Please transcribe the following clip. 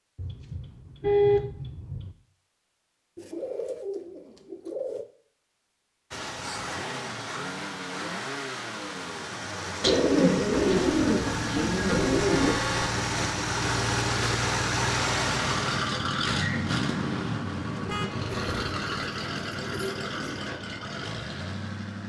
(no speech)